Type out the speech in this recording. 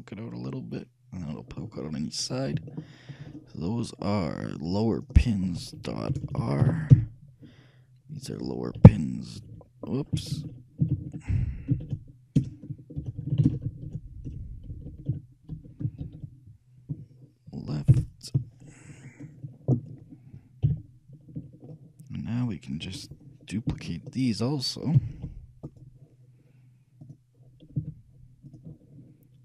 Poke it out a little bit, and it'll poke out on each side. So those are lower pins.r. These are lower pins. Whoops. Left. And now we can just duplicate these also.